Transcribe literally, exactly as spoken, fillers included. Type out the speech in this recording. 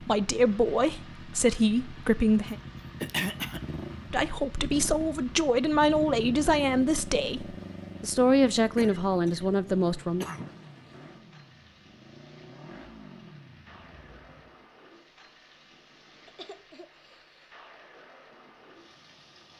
"My dear boy," said he, gripping the hand, "I hope to be so overjoyed in mine old age as I am this day." The story of Jacqueline of Holland is one of the most romantic.